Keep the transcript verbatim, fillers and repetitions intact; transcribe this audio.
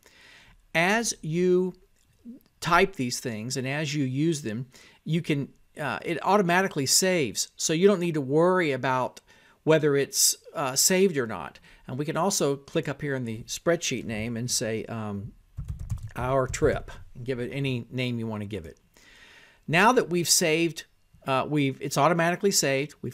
As you type these things and as you use them, you can uh, it automatically saves, so you don't need to worry about whether it's uh, saved or not. And we can also click up here in the spreadsheet name and say um, our trip, and give it any name you want to give it. Now that we've saved, uh, we've it's automatically saved. We've